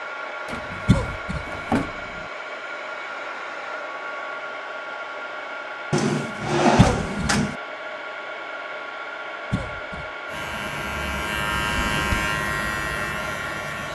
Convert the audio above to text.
(no speech)